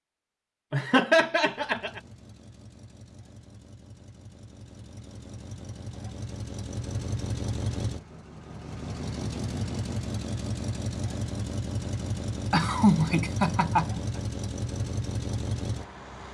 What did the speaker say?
Oh my god.